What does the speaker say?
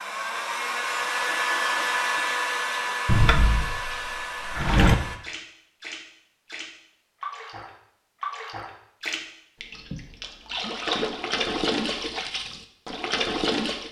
(no speech)